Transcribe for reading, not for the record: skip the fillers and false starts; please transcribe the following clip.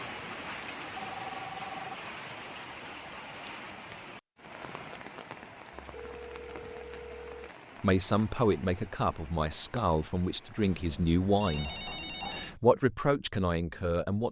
May some poet make a cup of my skull from which to drink his new wine. What reproach can I incur, and what